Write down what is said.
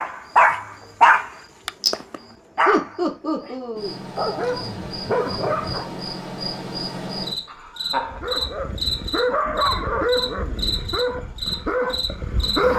(no speech)